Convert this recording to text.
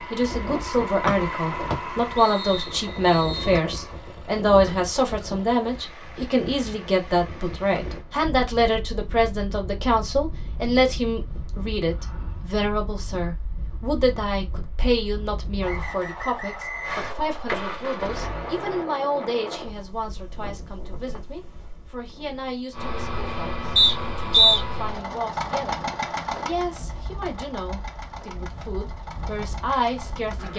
It is a good silver article, not one of those cheap metal affairs, and though it has suffered some damage, he can easily get that put right. Hand that letter to the President of the Council and let him read it. Venerable sir, would that I could pay you not merely 40 kopecks, but 500 rubles. Even in my old age he has once or twice come to visit me, for he and I used to be schoolfellows, to go climbing walls together. Yes, him I do know, thick with food, whereas I scarcely